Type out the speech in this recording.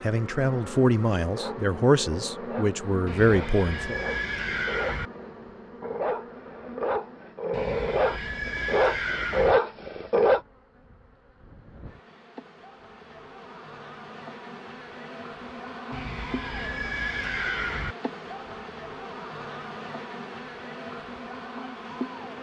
Having traveled 40 miles, their horses, which were very poor in food,